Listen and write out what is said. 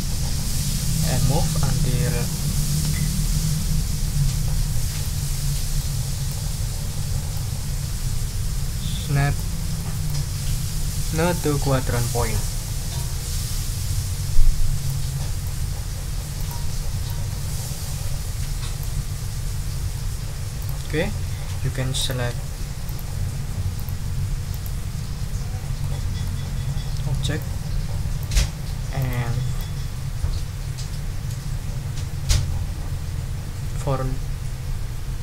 and move until snap to quadrant point. Okay, you can select object and for